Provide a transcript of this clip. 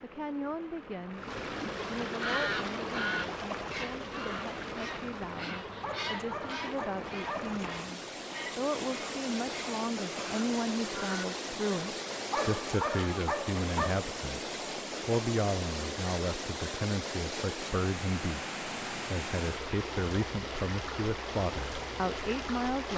The canyon begins near the lower end of the nose and extends to the Hetch Hetchy Valley, a distance of about 18 miles, though it will seem much longer to anyone who scrambles through it. Destitute of human inhabitants, Gourbi Island was now left to the tenancy of such birds and beasts as had escaped their recent promiscuous slaughter. About 8 miles